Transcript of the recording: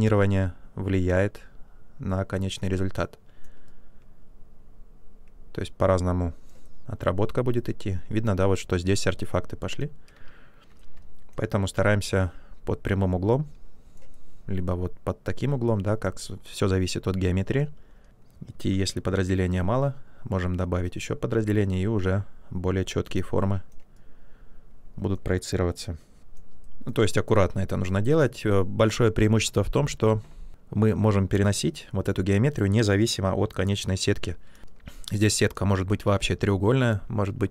позиционирование влияет на конечный результат. То есть по-разному отработка будет идти. Видно, да, вот что здесь артефакты пошли. Поэтому стараемся под прямым углом, либо вот под таким углом, да, как все зависит от геометрии. Идти, если подразделения мало, можем добавить еще подразделения, и уже более четкие формы будут проецироваться. Ну, то есть аккуратно это нужно делать. Большое преимущество в том, что мы можем переносить вот эту геометрию независимо от конечной сетки. Здесь сетка может быть вообще треугольная, может быть